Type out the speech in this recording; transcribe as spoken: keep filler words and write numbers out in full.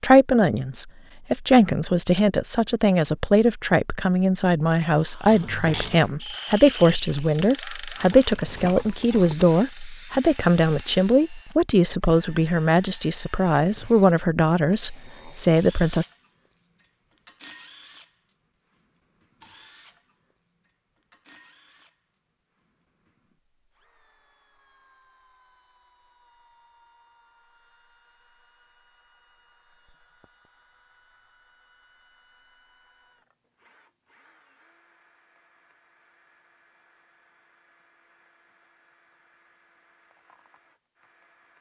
Tripe and onions. If Jenkins was to hint at such a thing as a plate of tripe coming inside my house, I'd tripe him. Had they forced his winder? Had they took a skeleton key to his door? Had they come down the chimbley? What do you suppose would be Her Majesty's surprise, were one of her daughters, say the Princess...